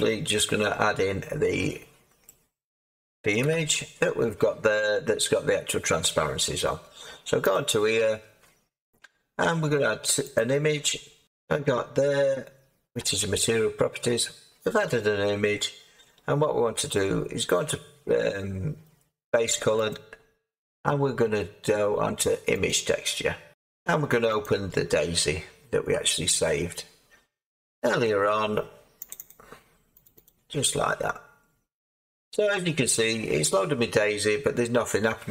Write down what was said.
just going to add in the image that we've got there that's got the actual transparencies on. So go on to here and we're going to add an image. I've got there, which is the material properties. We've added an image, and what we want to do is go into base color, and we're going to go onto image texture, and we're going to open the daisy that we actually saved earlier on, just like that. So as you can see, it's loaded my daisy, but there's nothing happening.